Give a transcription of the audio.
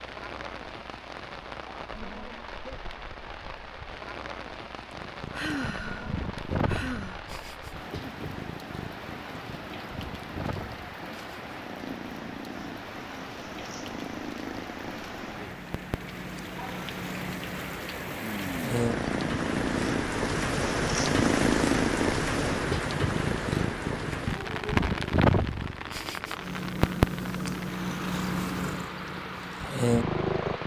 (no speech)